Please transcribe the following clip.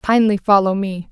Kindly follow me.